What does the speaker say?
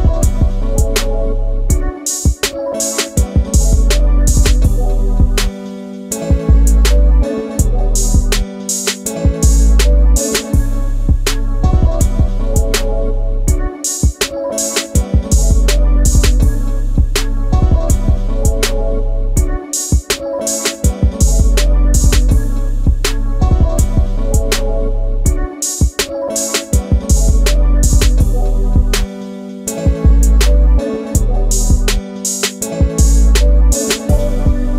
(no speech)